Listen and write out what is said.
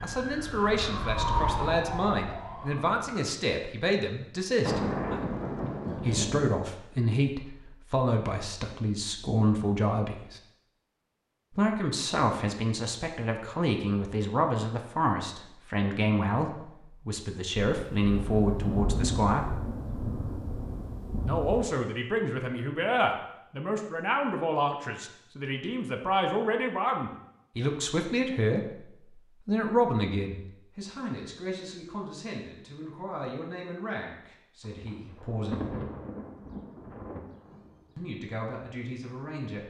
A sudden inspiration flashed across the lad's mind, and advancing a step, he bade them desist. He strode off in heat, followed by Stuckley's scornful gibings. Clark himself has been suspected of colleaguing with these robbers of the forest, friend Gamewell, whispered the sheriff, leaning forward towards the squire. Know also that he brings with him Hubert, the most renowned of all archers, so that he deems the prize already won. He looked swiftly at her, then at Robin again. His Highness graciously condescended to inquire your name and rank, said he, pausing. Continued to go about the duties of a ranger.